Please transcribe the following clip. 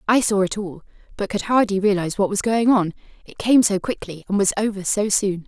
I saw it all, but could hardly realise what was going on. It came so quickly and was over so soon.